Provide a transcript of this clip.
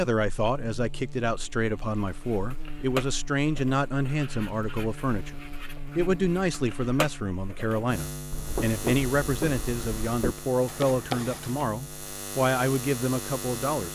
I thought, as I kicked it out straight upon my floor, it was a strange and not unhandsome article of furniture. It would do nicely for the mess room on the Carolina, and if any representatives of yonder poor old fellow turned up tomorrow, why, I would give them a couple of dollars